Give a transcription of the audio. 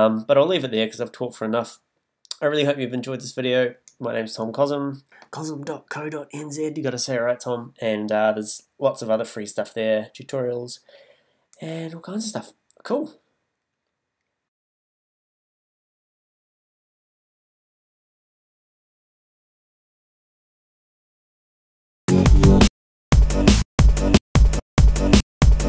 But I'll leave it there because I've talked for enough. I really hope you've enjoyed this video. My name's Tom Cosm, cosm.co.nz, you got to say it right, Tom. And there's lots of other free stuff there, tutorials, and all kinds of stuff. Cool.